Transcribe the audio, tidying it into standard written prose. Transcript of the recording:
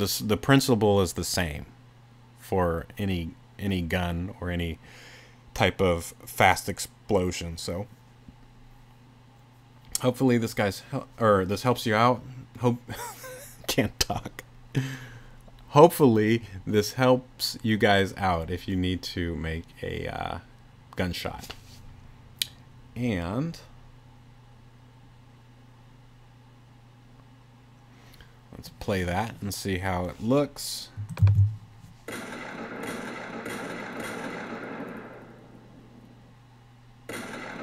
the principle is the same for any gun or any type of fast explosion. So hopefully this helps you out. Can't talk. Hopefully this helps you guys out if you need to make a gunshot. And let's play that and see how it looks.